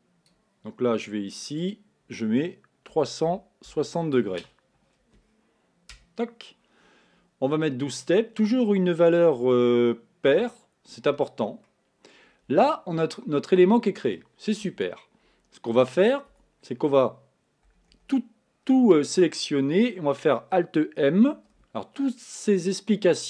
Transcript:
Donc là, je vais ici, je mets 360 degrés. Tac. On va mettre 12 steps, toujours une valeur paire, c'est important. Là, on a notre élément qui est créé, c'est super. Ce qu'on va faire, c'est qu'on va tout sélectionner, on va faire Alt-M. Alors, toutes ces explications